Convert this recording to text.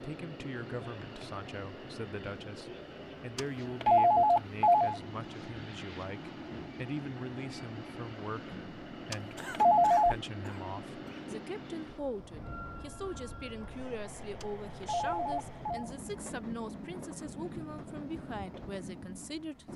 "Take him to your government, Sancho," said the Duchess, "and there you will be able to make as much of him as you like, and even release him from work and pension him off." The captain halted, his soldiers peering curiously over his shoulders, and the 6 sub-nosed princesses looking on from behind, where they considered